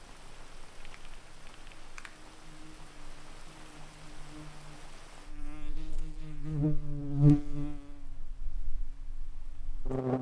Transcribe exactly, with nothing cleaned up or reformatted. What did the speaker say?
(no speech)